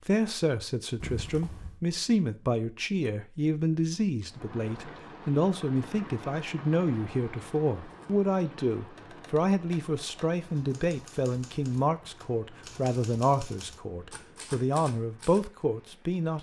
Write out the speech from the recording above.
Fair sir, said Sir Tristram, meseemeth by your cheer ye have been diseased but late, and also methinketh I should know you heretofore. What would I do? For I had liefer strife and debate fell in King Mark's court rather than Arthur's court, for the honour of both courts be not